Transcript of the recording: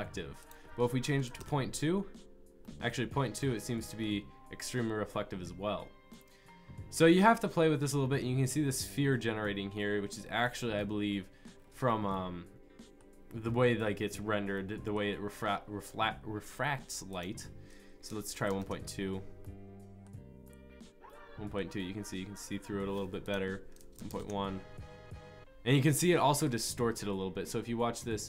reflective. But if we change it to 0.2, actually 0.2, it seems to be extremely reflective as well. So you have to play with this a little bit. You can see the sphere generating here, which is actually, I believe, from the way like it's rendered, the way it refracts light. So let's try 1.2. 1.2, you can see through it a little bit better. 1.1, and you can see it also distorts it a little bit. So if you watch this,